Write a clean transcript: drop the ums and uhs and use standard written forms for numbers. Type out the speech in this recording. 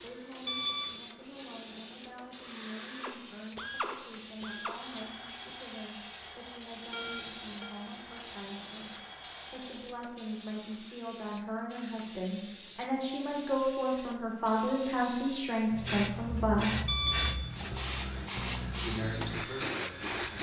Oi, Rony, tá tudo ótimo. Legal, assim, antes que eu fosse pro Natal, né? Eu tive a oportunidade de assistir uma reportagem that the blessings might be sealed on her and her husband, and that she might go forth from her father's house in strength sent from above. The Americans prefer to go through this